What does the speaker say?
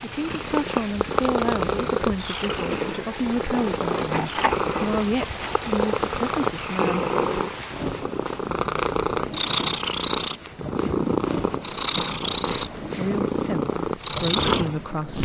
It seems that Sasha and them call around all the points of reference which are often withheld by women, while yet he is the pleasantest man. Real silk broke through the crust